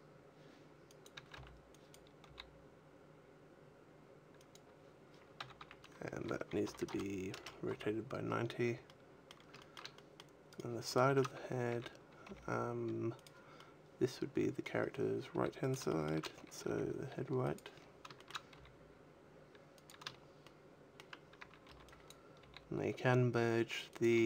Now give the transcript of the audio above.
And that needs to be rotated by 90. On the side of the head, this would be the character's right hand side, so the head right. Now you can merge the